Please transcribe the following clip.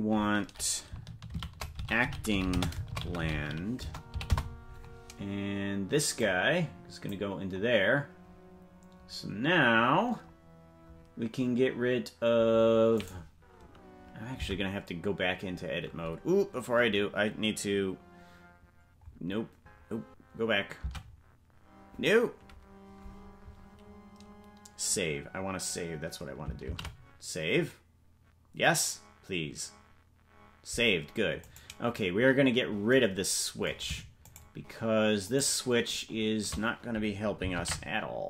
want acting land, and this guy is going to go into there. So now we can get rid of... I'm actually going to have to go back into edit mode. Ooh, before I do, I need to... Nope. Nope. Go back. Nope. Save. I want to save. That's what I want to do. Save. Yes, please. Saved. Good. Okay, we are going to get rid of this switch, because this switch is not going to be helping us at all.